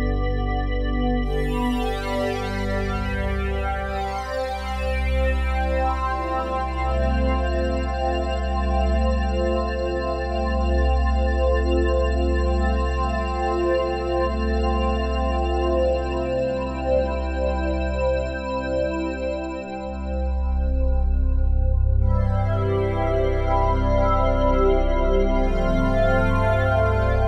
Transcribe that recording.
(no speech)